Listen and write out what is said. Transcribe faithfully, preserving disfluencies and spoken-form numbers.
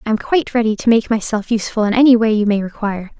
I'm quite ready to make myself useful in any way you may require.